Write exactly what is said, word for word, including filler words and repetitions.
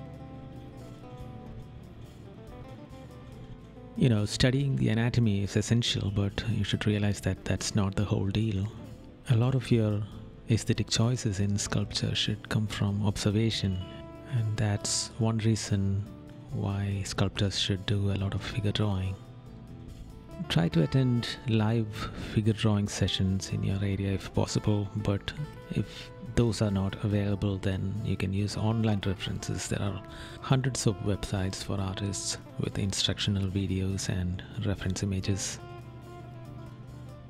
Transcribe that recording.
You know, studying the anatomy is essential, but you should realize that that's not the whole deal. A lot of your aesthetic choices in sculpture should come from observation, and that's one reason why sculptors should do a lot of figure drawing. Try to attend live figure drawing sessions in your area if possible, but if those are not available, then you can use online references. There are hundreds of websites for artists with instructional videos and reference images.